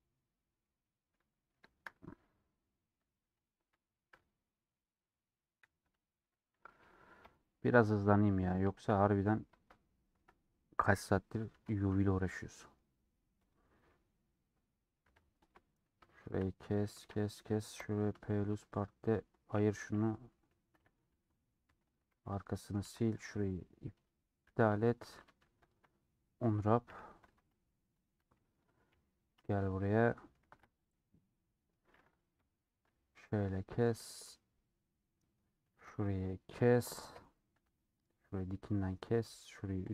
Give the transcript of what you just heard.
Biraz hızlanayım ya. Yoksa harbiden kaç saattir UV ile uğraşıyoruz. Şurayı kes. Şuraya Pelus Park'ta ayır şunu. Arkasını sil. Şurayı iptal et. Unwrap. Gel buraya. Şöyle kes. Şurayı kes. Şurayı dikinden kes. Şurayı